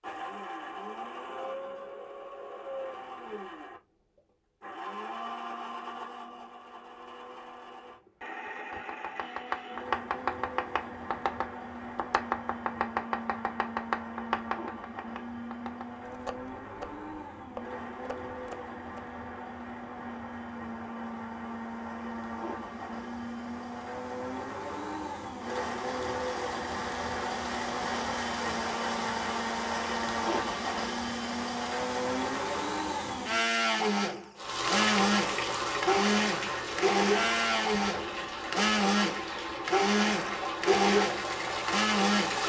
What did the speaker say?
(no speech)